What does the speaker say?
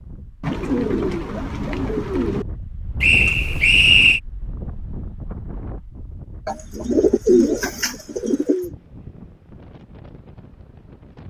(no speech)